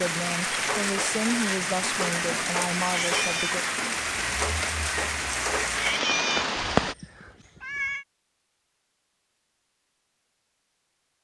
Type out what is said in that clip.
good man. For his sin he was thus wounded, and I marvel, said the good.